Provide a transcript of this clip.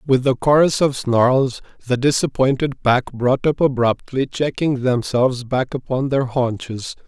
With the chorus of snarls, the disappointed pack brought up abruptly, checking themselves back upon their haunches.